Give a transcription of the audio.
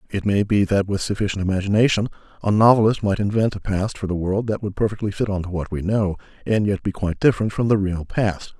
It may be that with sufficient imagination, a novelist might invent a past for the world that would perfectly fit onto what we know, and yet be quite different from the real past.